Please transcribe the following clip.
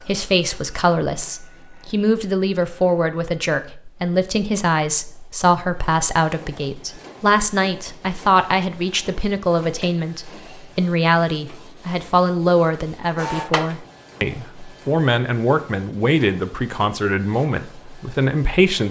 His face was colorless. He moved the lever forward with a jerk, and lifting his eyes, saw her pass out of the gate. Last night, I thought I had reached the pinnacle of attainment. In reality, I had fallen lower than ever before. 4 men and workmen waited the preconcerted moment with an impatience